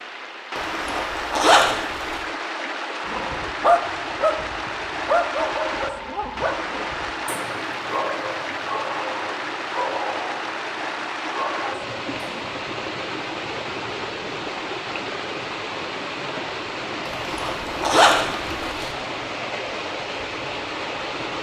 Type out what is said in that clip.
(no speech)